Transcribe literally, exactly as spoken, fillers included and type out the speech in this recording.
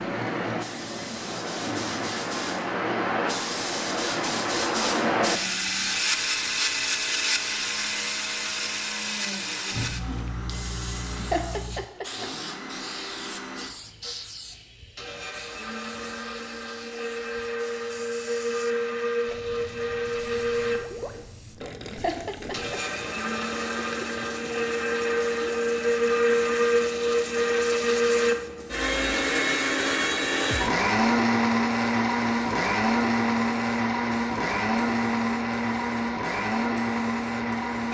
(no speech)